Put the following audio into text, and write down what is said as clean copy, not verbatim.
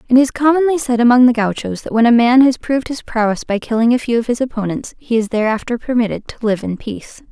It is commonly said among the gauchos that when a man has proved his prowess by killing a few of his opponents, he is thereafter permitted to live in peace.